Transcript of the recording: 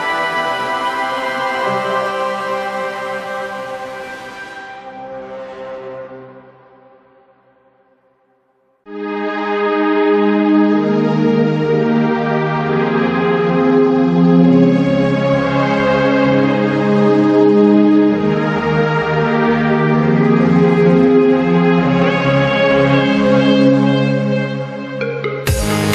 (no speech)